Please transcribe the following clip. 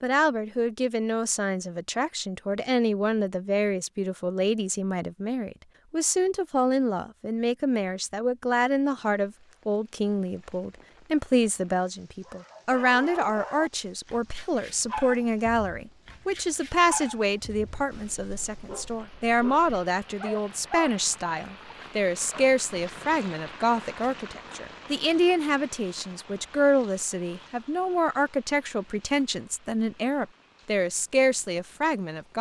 But Albert, who had given no signs of attraction toward any one of the various beautiful ladies he might have married, was soon to fall in love and make a marriage that would gladden the heart of old King Leopold and please the Belgian people. Around it are arches or pillars supporting a gallery, which is the passageway to the apartments of the second story. They are modeled after the old Spanish style. There is scarcely a fragment of Gothic architecture. The Indian habitations which girdle the city have no more architectural pretensions than an Arab. There is scarcely a fragment of